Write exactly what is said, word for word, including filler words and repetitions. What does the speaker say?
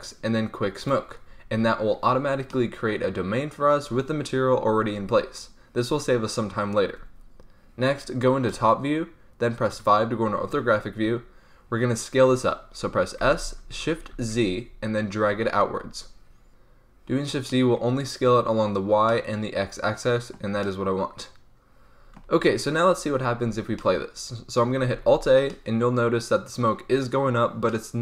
and then quick smoke, and that will automatically create a domain for us with the material already in place. This will save us some time later. Next, go into top view, then press five to go into orthographic view. We're going to scale this up, so press S, Shift Z, and then drag it outwards. Doing Shift Z will only scale it along the Y and the X axis, and that is what I want. Okay, so now let's see what happens if we play this. So I'm going to hit Alt A, and you'll notice that the smoke is going up, but it's